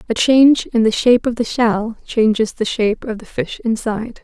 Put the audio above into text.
A change in the shape of the shell changes the shape of the fish inside.